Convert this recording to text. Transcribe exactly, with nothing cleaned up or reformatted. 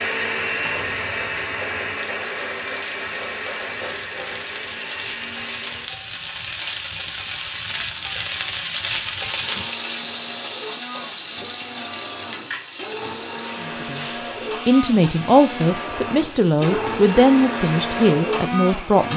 intimating also that Mister Lowe would then have finished his at North Broughton.